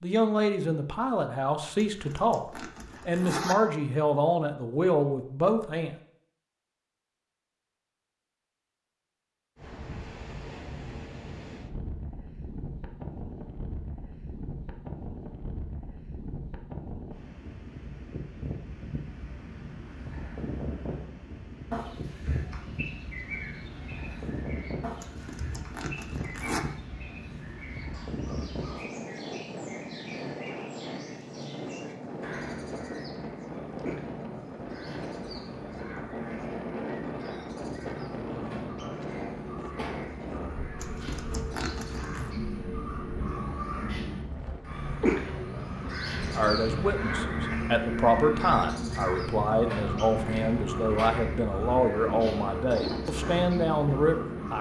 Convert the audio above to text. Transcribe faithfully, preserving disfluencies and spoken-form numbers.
The young ladies in the pilot house ceased to talk, and Miss Margie held on at the wheel with both hands. As witnesses at the proper time, I replied as offhand as though I had been a lawyer all my day. We'll stand down the river.